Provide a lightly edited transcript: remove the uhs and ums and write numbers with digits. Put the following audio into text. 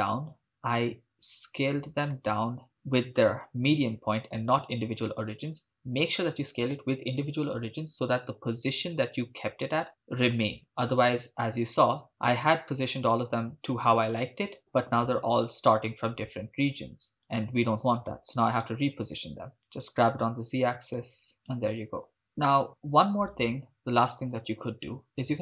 down, I scaled them down with their median point and not individual origins. Make sure that you scale it with individual origins so that the position that you kept it at remain. Otherwise, as you saw, I had positioned all of them to how I liked it, but now they're all starting from different regions and we don't want that. So now I have to reposition them. Just grab it on the Z-axis and there you go. Now, one more thing, the last thing that you could do is you